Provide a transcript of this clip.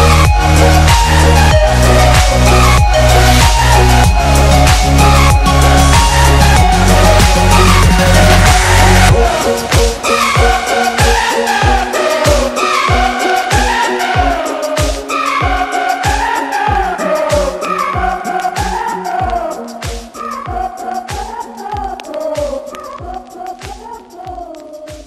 (no speech)